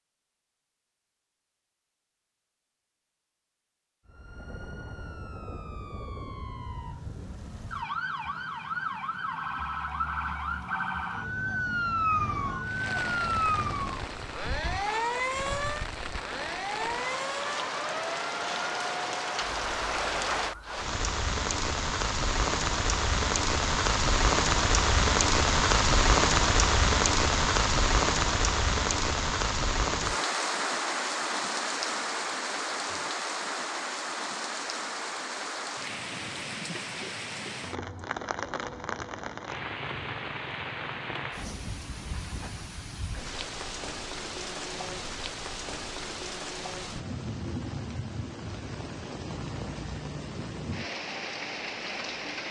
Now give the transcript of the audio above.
(no speech)